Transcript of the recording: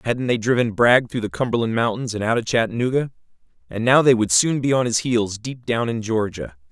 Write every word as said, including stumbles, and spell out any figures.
Hadn't they driven Bragg through the Cumberland Mountains and out of Chattanooga? And now they would soon be on his heels deep down in Georgia.